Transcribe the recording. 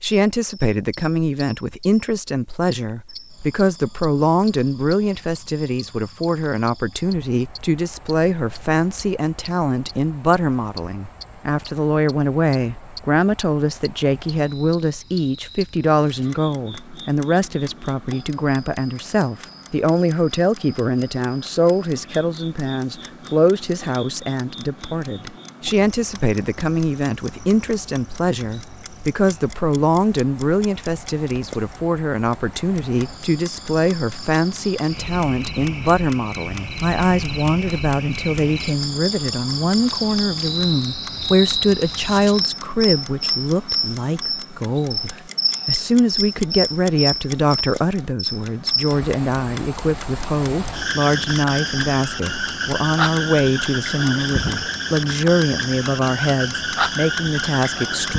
She anticipated the coming event with interest and pleasure, because the prolonged and brilliant festivities would afford her an opportunity to display her fancy and talent in butter modeling. After the lawyer went away, Grandma told us that Jakey had willed us each $50 in gold, and the rest of his property to Grandpa and herself. The only hotel keeper in the town sold his kettles and pans, closed his house, and departed. She anticipated the coming event with interest and pleasure, because the prolonged and brilliant festivities would afford her an opportunity to display her fancy and talent in butter modeling. My eyes wandered about until they became riveted on one corner of the room, where stood a child's crib which looked like gold. As soon as we could get ready after the doctor uttered those words, Georgia and I, equipped with hoe, large knife, and basket, were on our way to the Sonoma River, luxuriantly above our heads, making the task extremely